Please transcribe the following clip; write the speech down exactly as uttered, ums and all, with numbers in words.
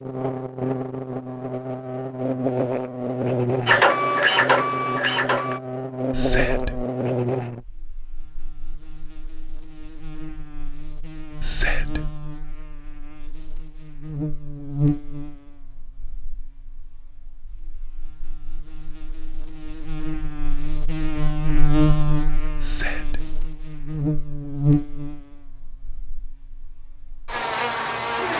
Z. Z. Z.